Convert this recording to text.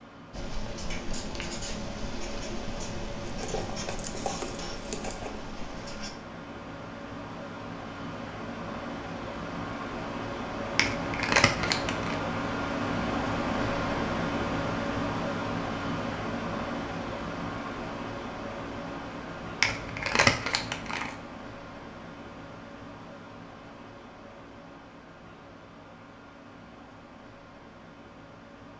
(no speech)